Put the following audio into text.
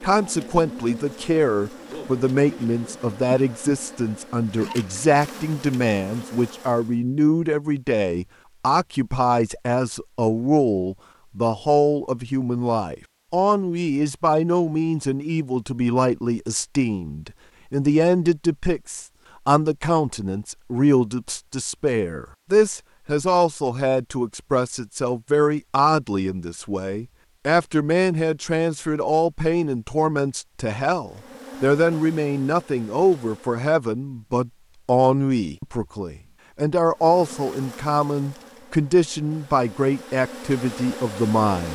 Consequently, the care for the maintenance of that existence under exacting demands which are renewed every day occupies as a rule the whole of human life. Ennui is by no means an evil to be lightly esteemed. In the end it depicts on the countenance real despair. This has also had to express itself very oddly in this way. After man had transferred all pain and torments to hell, there then remained nothing over for heaven but ennui, and are also in common conditioned by great activity of the mind.